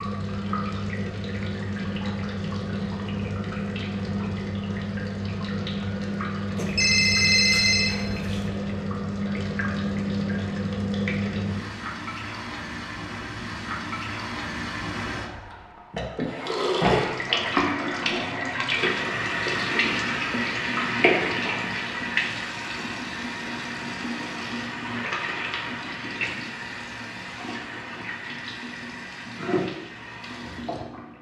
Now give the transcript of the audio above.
(no speech)